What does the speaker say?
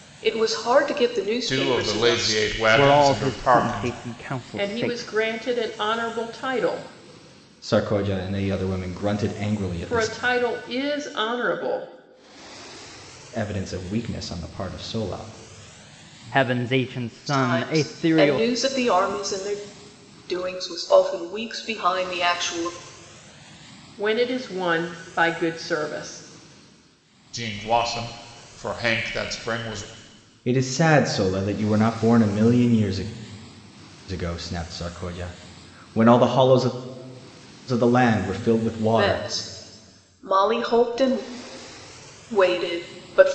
It was hard to get the newspapers. 2 of the Lazy 8 wagons in the apartment. And he was granted an honorable title. Sarkoja and the other women grunted angrily at this. For a title is honorable. Evidence of weakness on the part of Solal. Heaven's ancient son, ethereal. And news of the armies and their doings was often weeks behind the actual. When it is won by good service. Jean Wasson, for Hank that spring was. It is sad, Sola, that you were not born 1,000,000 years ago, snapped Sarkoja, when all the hollows of the land were filled with water. Molly hoped and waited.